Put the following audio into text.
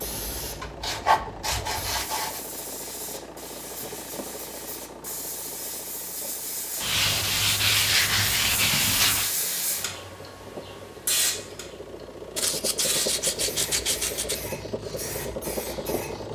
(no speech)